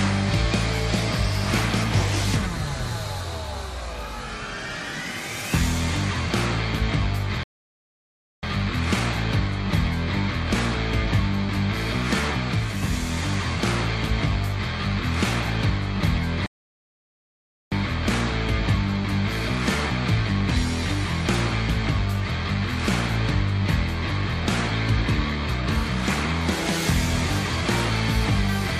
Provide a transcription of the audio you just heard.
(no speech)